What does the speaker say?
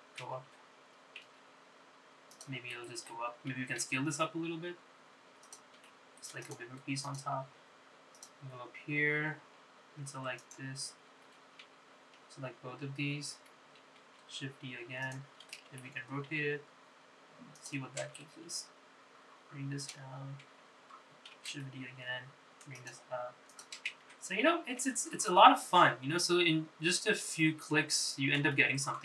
go up. Maybe it'll just go up. Maybe we can scale this up a little bit. It's like a bigger piece on top. Go up here and select this. Select both of these. Shift D again. Then we can rotate it. See what that gives us. Bring this down. Shift D again. Bring this up. So you know, it's a lot of fun. You know, so in just a few clicks, you end up getting something.